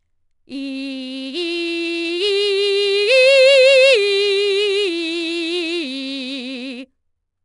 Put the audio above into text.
(no speech)